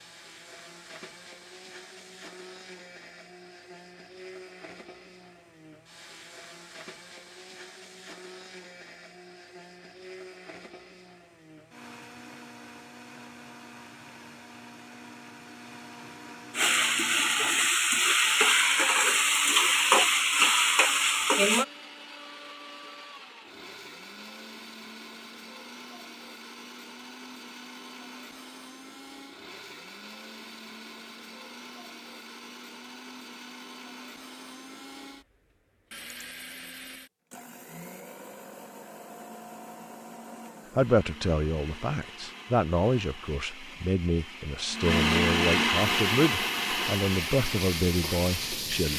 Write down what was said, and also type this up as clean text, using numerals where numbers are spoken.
I'd better tell you all the facts. That knowledge, of course, made me in a still more light-hearted mood, and on the birth of our baby boy, she had